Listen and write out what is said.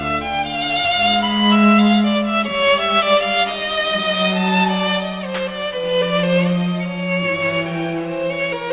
(no speech)